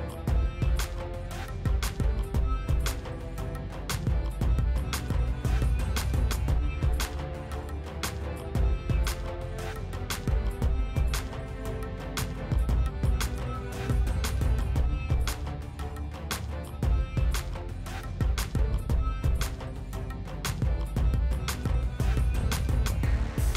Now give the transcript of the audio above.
(no speech)